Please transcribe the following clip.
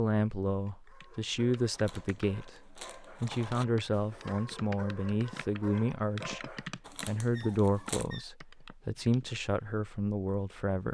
lamp low, to shew the step at the gate, and she found herself once more beneath the gloomy arch, and heard the door close, that seemed to shut her from the world forever.